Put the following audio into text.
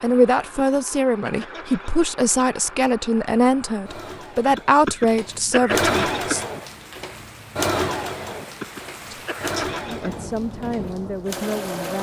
and without further ceremony, he pushed aside the skeleton and entered. But that outraged the servitors. At some time when there was no one